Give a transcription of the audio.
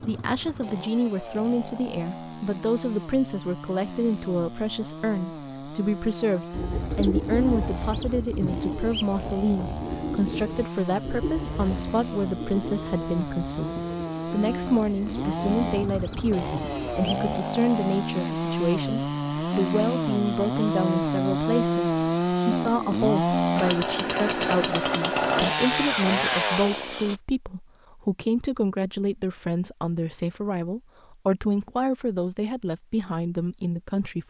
The ashes of the genie were thrown into the air, but those of the princess were collected into a precious urn to be preserved, and the urn was deposited in a superb mausoleum, constructed for that purpose on the spot where the princess had been consumed. The next morning, as soon as daylight appeared, and he could discern the nature of the situation, the well being broken down in several places, he saw a hole by which he crept out with an infinite number of boats full of people, who came to congratulate their friends on their safe arrival, or to inquire for those they had left behind them in the country